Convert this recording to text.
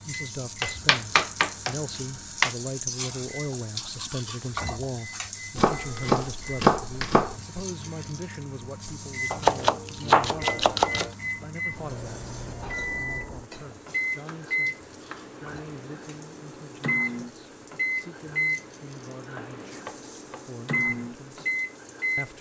Mrs. Duff was faint, and Elsie, by the light of a little oil lamp suspended against the wall, was teaching her youngest brother to read. "I suppose my condition was what people would call being welcome, but I never thought of that. I only thought of her." Johnny looking into Jim's face, seeking in the garden hedge for encouragements.